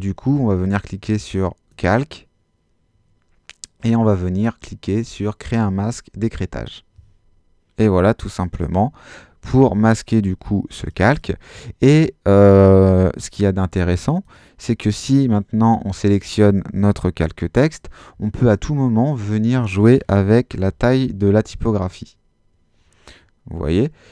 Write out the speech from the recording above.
Du coup, on va venir cliquer sur calque et on va venir cliquer sur créer un masque d'écrêtage. Et voilà, tout simplement, pour masquer du coup ce calque. Et ce qu'il y a d'intéressant, c'est que si maintenant on sélectionne notre calque texte, on peut à tout moment venir jouer avec la taille de la typographie. Vous voyez,